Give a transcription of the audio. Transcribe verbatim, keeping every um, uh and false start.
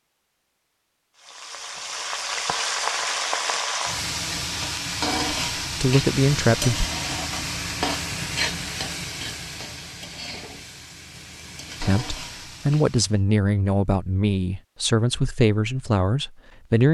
to look at the Intrepid. And what does Veneering know about me? Servants with favors and flowers. Veneering